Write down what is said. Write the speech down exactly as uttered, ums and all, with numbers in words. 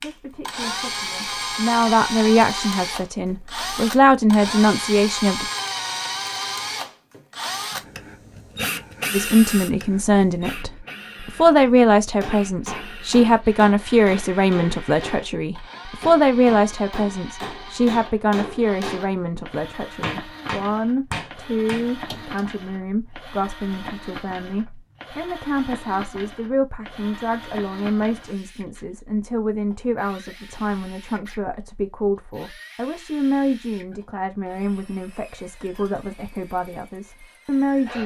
This particular citizen, now that the reaction had set in, was loud in her denunciation of the was intimately concerned in it. Before they realised her presence, she had begun a furious arraignment of their treachery. Before they realised her presence, she had begun a furious arraignment of their treachery. One, two, counted Miriam, grasping the kettle firmly. In the campus houses, the real packing dragged along in most instances until within two hours of the time when the trunks were to be called for. "I wish you a Merry June," declared Miriam with an infectious giggle that was echoed by the others. "A Merry June."